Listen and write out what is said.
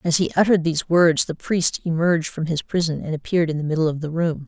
As he uttered these words, the priest emerged from his prison and appeared in the middle of the room.